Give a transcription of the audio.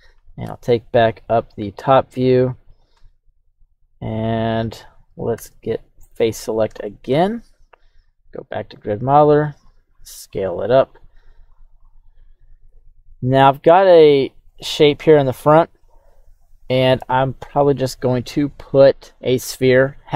And I'll take back up the top view, and let's get face select again. Go back to Grid Modeler, scale it up. Now I've got a shape here in the front, and I'm probably just going to put a sphere